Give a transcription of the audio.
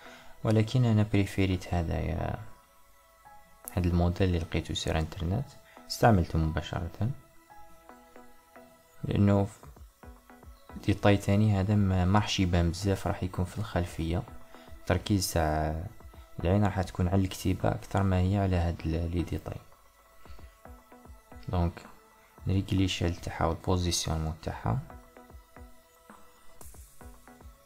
ولكن انا بريفيريت هذا الموديل اللي لقيته سير انترنت، استعملته مباشرة لانه ديطاي تاني هذا ما راحش يبان بزاف، راح يكون في الخلفية. التركيز تاع العين راح تكون على الكتيبة اكثر ما هي على هاد لي ديطاي. دونك نريكليشال تاعها والبوزيسيونمون تاعها،